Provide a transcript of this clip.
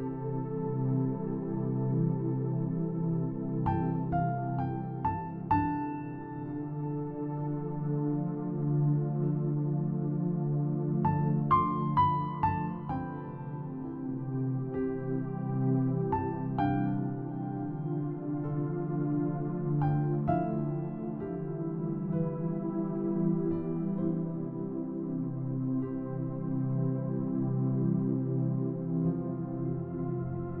(no speech)